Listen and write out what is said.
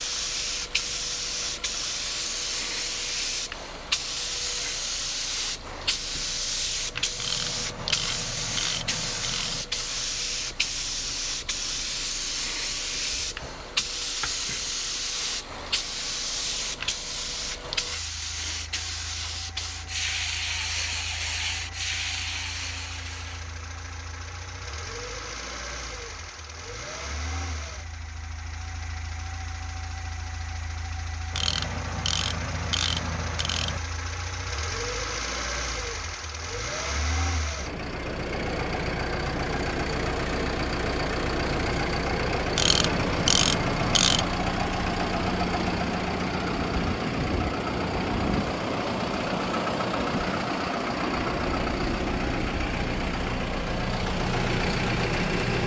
(no speech)